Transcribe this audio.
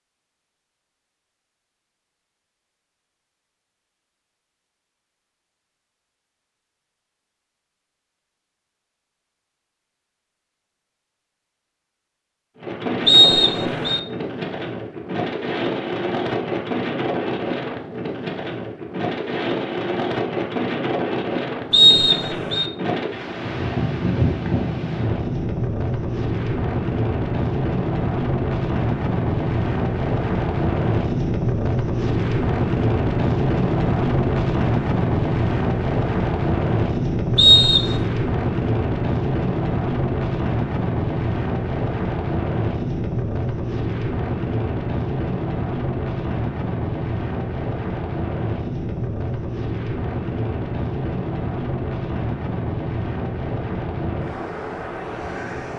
(no speech)